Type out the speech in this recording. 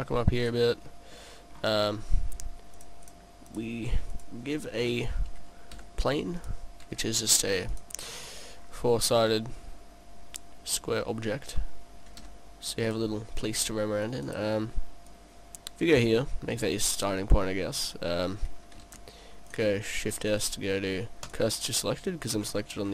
Come up here a bit. We give a plane, which is just a four-sided square object, so you have a little place to roam around in. If you go here, make that your starting point, I guess. Go Shift S to go to cursor selected, because I'm selected on